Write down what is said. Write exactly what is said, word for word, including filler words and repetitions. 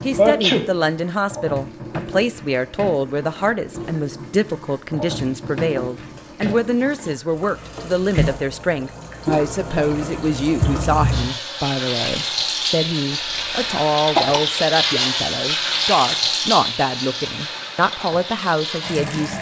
He studied at the London Hospital, a place, we are told, where the hardest and most difficult conditions prevailed, and where the nurses were worked to the limit of their strength. "I suppose it was you who saw him, by the way," said he. "A tall, well-set-up young fellow, dark, not bad-looking. Not call at the house as he had used